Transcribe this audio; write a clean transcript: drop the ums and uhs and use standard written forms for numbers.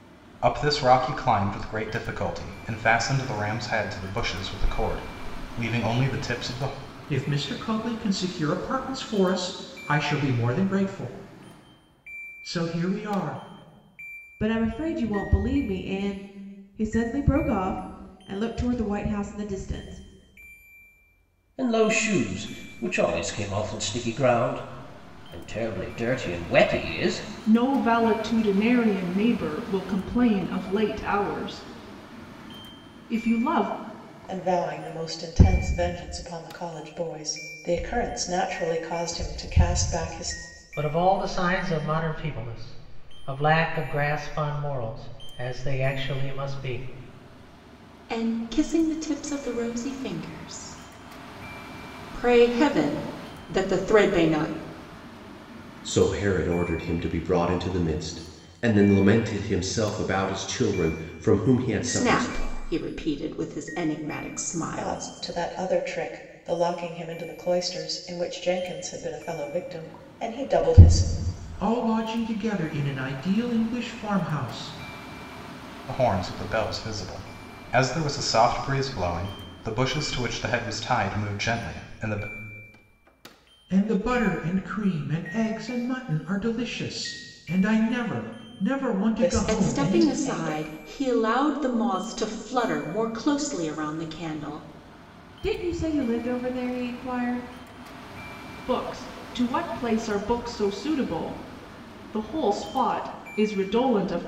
Up this rock he climbed with great difficulty, and fastened the ram's head to the bushes with a cord, leaving only the tips of the... If Mr. Copley can secure apartments for us, I shall be more than grateful. So here we are. But I'm afraid you won't believe me, and... He suddenly broke off and looked toward the White House in the distance. And those shoes, which always came off on sticky ground. And terribly dirty and wet he is. No valetudinarian neighbor will complain of late hours. If you love... And vowing the most intense vengeance upon the college boys, the occurrence naturally caused him to cast back his... But of all the signs of modern feebleness, of lack of grasp on morals, as they actually must be. And kissing the tips of the rosy fingers. Pray heaven that the thread may not... So Herod ordered him to be brought into the midst, and then lamented himself about his children, from whom he had suffered. Snap, he repeated with his enigmatic smile. To that other trick, the locking him into the cloisters, in which Jenkins had been a fellow victim, and he doubled his... All lodging together in an ideal English farmhouse. The horns of the bells visible. As there was a soft breeze blowing, the bushes to which the head was tied moved gently, and the butter and cream and eggs and mutton are delicious, and I never want to go home. And stepping aside, he allowed the moths to flutter more closely around the candle. Didn't you say you lived over there, he inquired? Books. To what place are books so suitable? The whole spot is redolent of